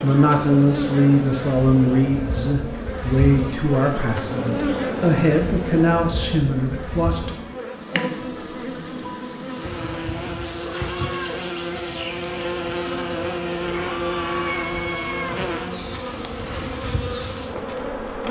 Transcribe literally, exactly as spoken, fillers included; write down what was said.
Monotonously the solemn reeds waved to our passing. Ahead the canal shimmered, washed